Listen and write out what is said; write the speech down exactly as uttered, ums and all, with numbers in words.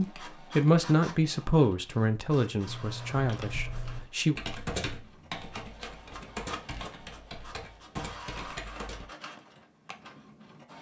It must not be supposed her intelligence was childish. She